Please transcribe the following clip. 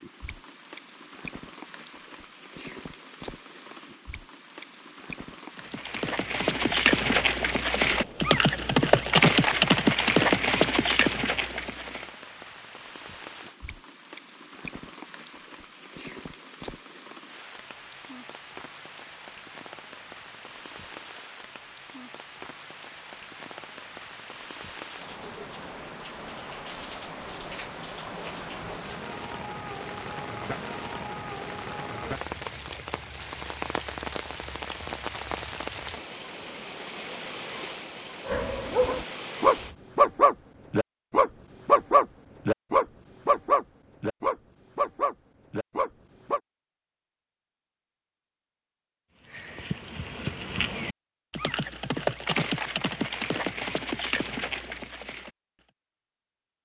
(no speech)